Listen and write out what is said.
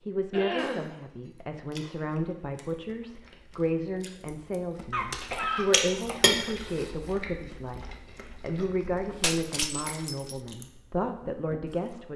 He was never so happy as when surrounded by butchers, grazers, and salesmen who were able to appreciate the work of his life and who regarded him as a modern nobleman. Thought that Lord de Guest